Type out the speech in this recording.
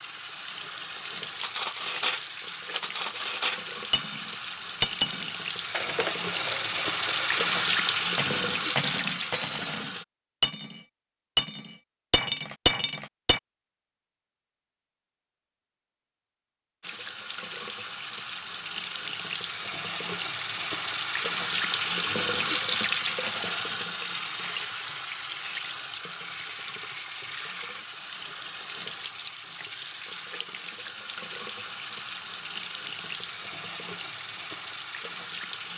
(no speech)